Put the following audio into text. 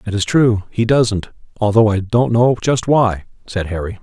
"It is true, he doesn't, although I don't know just why," said Harry.